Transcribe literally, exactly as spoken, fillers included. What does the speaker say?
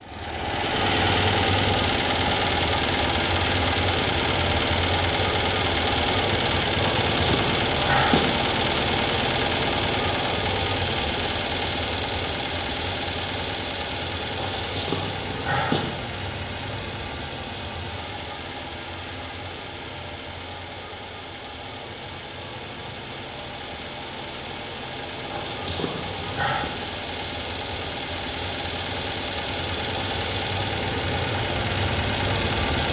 (no speech)